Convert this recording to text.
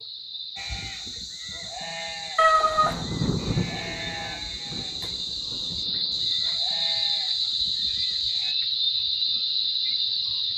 (no speech)